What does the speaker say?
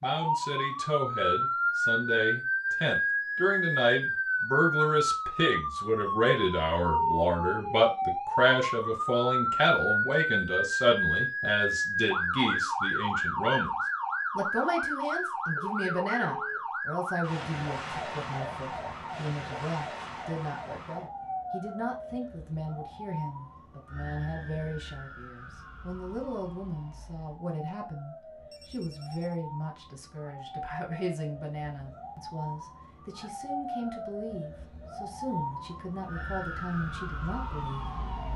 Mound City Towhead, Sunday, 10th. During the night, burglarious pigs would have raided our larder, but the crash of a falling kettle wakened us suddenly, as did geese, the ancient Romans. Let go my 2 hands and give me a banana, or else I will give you a kick with my foot. The image of wrath did not let go. He did not think that the man would hear him, but the man had very sharp ears. When the little old woman saw what had happened, she was very much discouraged about raising bananas. It was that she soon came to believe, so soon that she could not recall the time when she did not believe.